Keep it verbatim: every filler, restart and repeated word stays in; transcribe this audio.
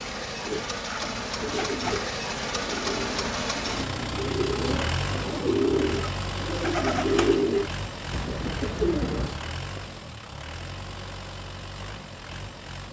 (no speech)